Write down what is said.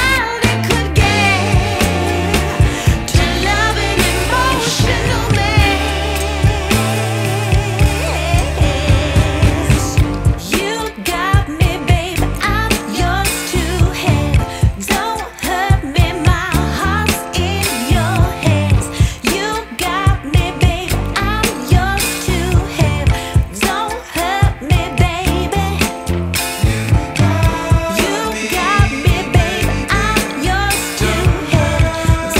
(no speech)